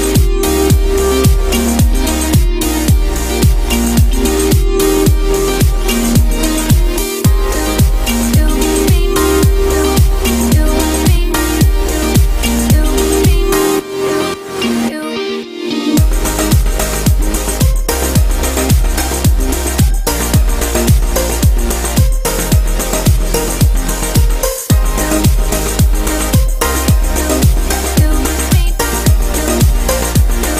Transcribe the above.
(no speech)